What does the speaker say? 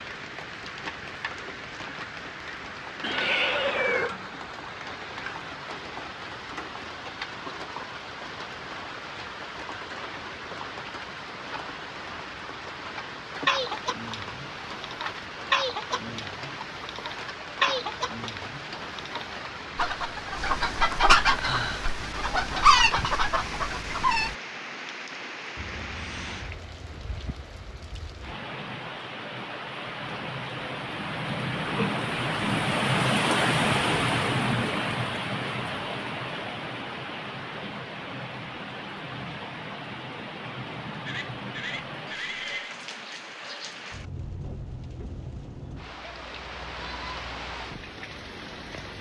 (no speech)